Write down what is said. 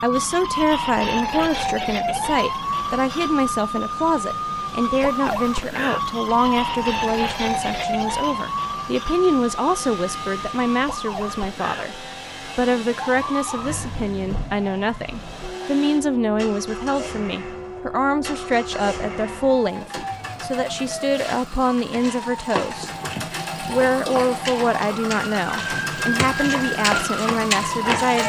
I was so terrified and horror-stricken at the sight that I hid myself in a closet and dared not venture out till long after the bloody transaction was over. The opinion was also whispered that my master was my father, but of the correctness of this opinion I know nothing. The means of knowing was withheld from me. Her arms were stretched up at their full length, so that she stood upon the ends of her toes, where or for what I do not know, and happened to be absent when my master desired